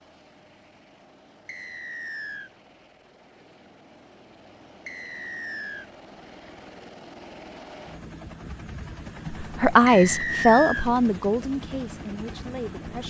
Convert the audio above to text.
Her eyes fell upon the golden case in which lay the precious